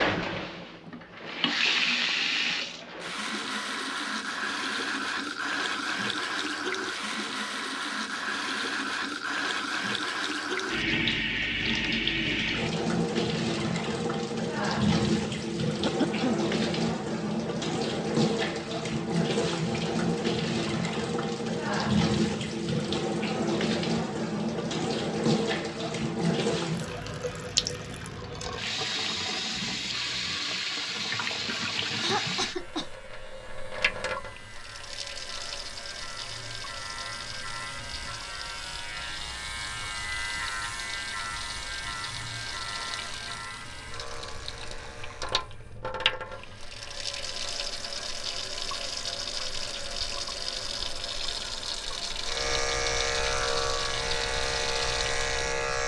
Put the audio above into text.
(no speech)